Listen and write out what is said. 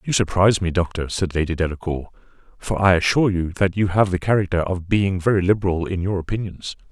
"You surprise me, Doctor," said Lady Delacour, "for I assure you that you have the character of being very liberal in your opinions."